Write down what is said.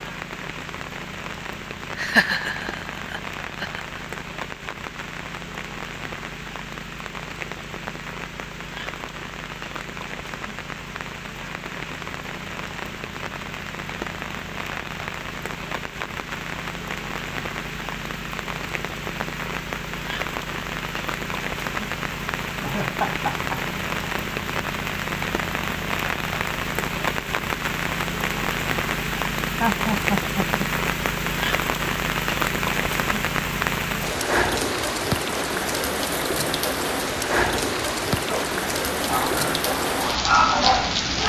(no speech)